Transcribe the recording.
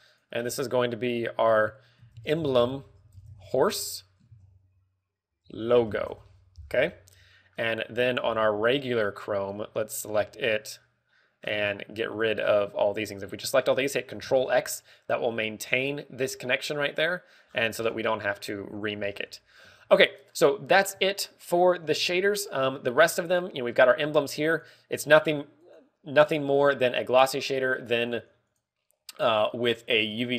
And this is going to be our emblem horse logo. Okay. And then on our regular Chrome, let's select it and get rid of all these things. If we just select all these, hit Control X, that will maintain this connection right there, and so that we don't have to remake it. Okay, so that's it for the shaders. The rest of them, we've got our emblems here. It's nothing more than a glossy shader than with a UV